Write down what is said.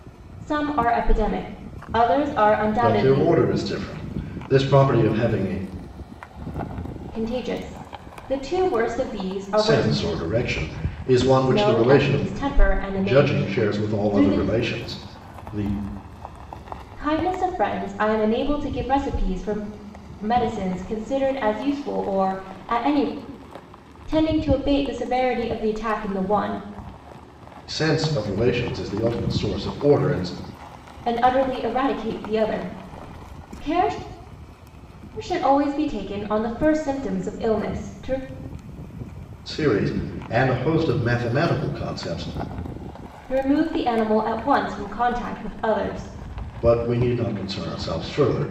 Some are epidemic. Others are undoubtedly... But their order is different. This property of having a... Contagious. The two worst of these are... Sense or direction is one which the relation of temper and judging shares with all other relations. The kindness of friends, I am enabled to give recipes for medicines considered as useful or, at any rate, tending to abate the severity of the attack in the one. Sense of relations is the ultimate source of order and utterly eradicate the other. Care should always be taken on the first symptoms of illness. Series and a host of mathematical concepts. Remove the animal at once from contact with others. But we need not concern ourselves further